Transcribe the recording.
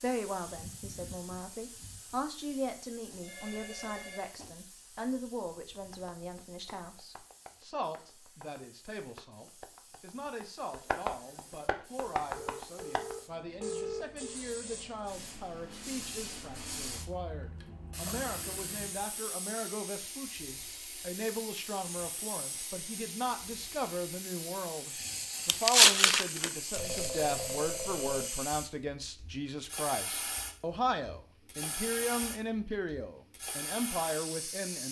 "Very well then," he said more mildly. "Ask Juliet to meet me on the other side of Rexton, under the wall which runs around the unfinished house." Salt, that is table salt, is not a salt at all, but chloride of sodium. By the end of the second year, the child's power of speech is practically acquired. America was named after Amerigo Vespucci, a naval astronomer of Florence, but he did not discover the New World. The following is said to be the sentence of death, word for word, pronounced against Jesus Christ. Ohio, imperium in imperio, an empire within an